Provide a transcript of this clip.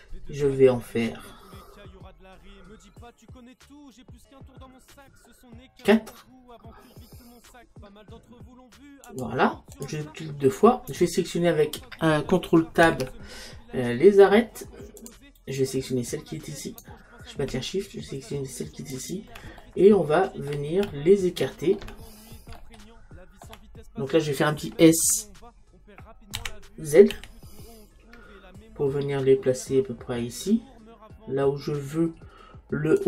Je vais en faire 4. Voilà, je clique 2 fois. Je vais sélectionner avec un CTRL Tab les arêtes. Je vais sélectionner celle qui est ici. Je maintiens Shift, je vais sélectionner celle qui est ici. Et on va venir les écarter. Donc là, je vais faire un petit SZ pour venir les placer à peu près ici. Là où je veux le